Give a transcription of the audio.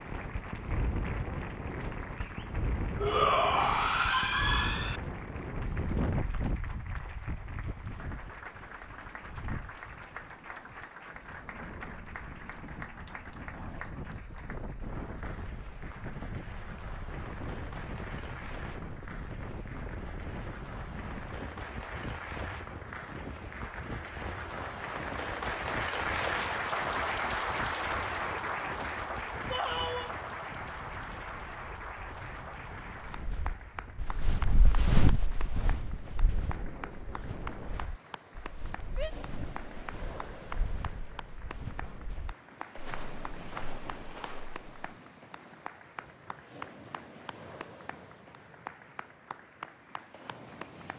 (no speech)